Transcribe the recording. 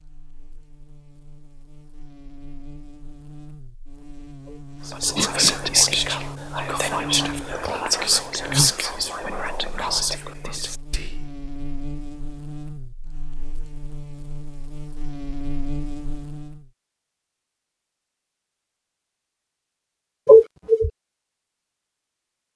(no speech)